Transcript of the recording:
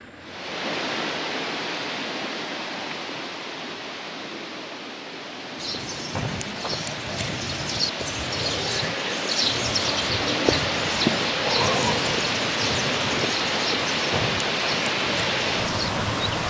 (no speech)